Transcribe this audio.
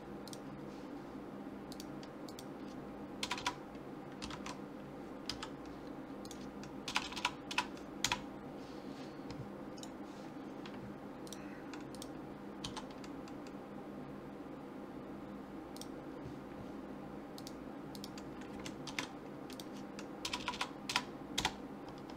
(no speech)